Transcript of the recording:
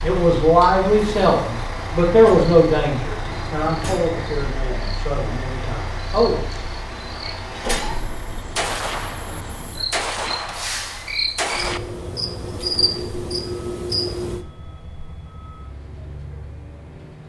It was lively seldom, but there was no danger. And I'm told that there's no trouble many times. Oh!